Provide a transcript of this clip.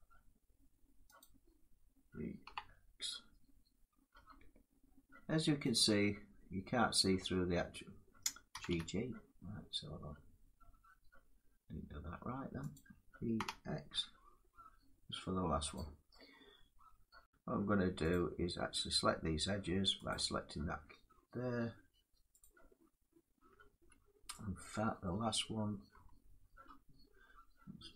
3x. As you can see, you can't see through the actual GG. Right, so I didn't do that right then. 3x. Just for the last one. What I'm going to do is actually select these edges by selecting that there. In fact, the last one, let's